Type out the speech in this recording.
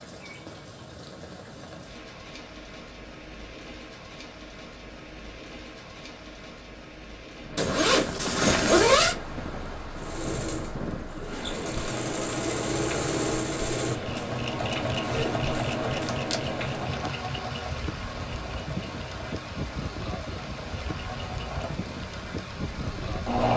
(no speech)